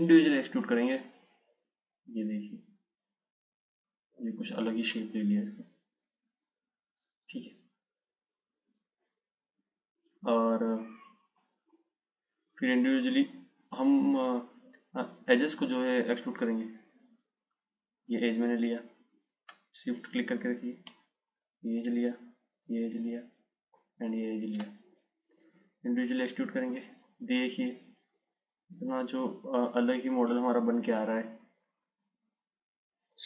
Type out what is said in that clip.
Individual extrude करेंगे, ये देखिए ये कुछ अलग ही शेप ले लिया इसने, ठीक है। और फिर इंडिविजुअली हम एजेस को जो है एक्सट्रूड करेंगे। ये एज मैंने लिया, शिफ्ट क्लिक करके रखिए, ये एज लिया, ये एज लिया एंड ये एज लिया। इंडिविजुअली एक्सट्रूड करेंगे, देखिए इतना जो अलग ही मॉडल हमारा बन के आ रहा है।